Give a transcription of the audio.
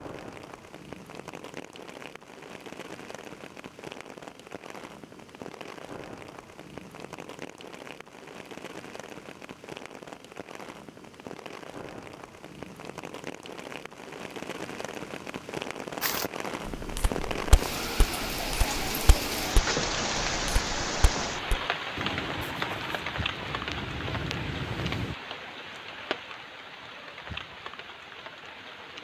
(no speech)